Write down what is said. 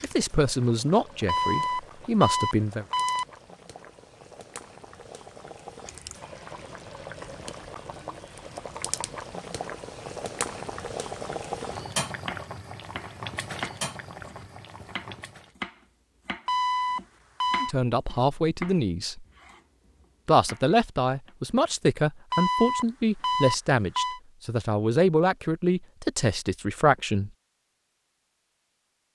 If this person was not Jeffrey, he must have been very... turned up halfway to the knees. Glass of the left eye was much thicker and fortunately less damaged, so that I was able accurately to test its refraction.